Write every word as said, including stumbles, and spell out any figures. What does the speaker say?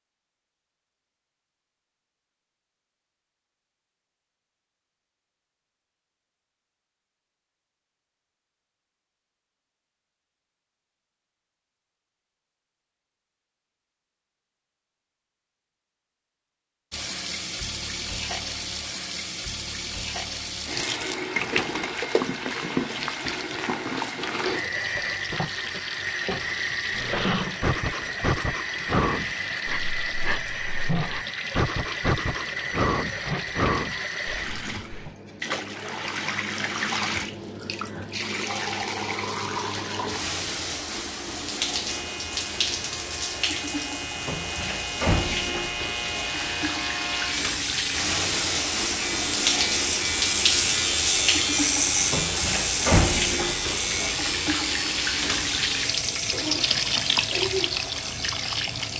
(no speech)